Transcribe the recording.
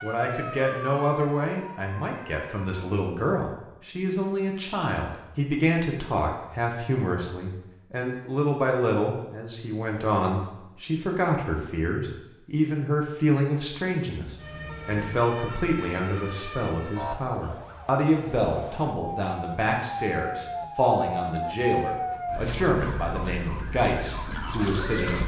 What I could get no other way, I might get from this little girl. She is only a child." He began to talk, half humorously, and little by little, as he went on, she forgot her fears, even her feeling of strangeness, and fell completely under the spell of his power. The body of Belle tumbled down the back stairs, falling on the jailer, a German by the name of Geiss, who was sitting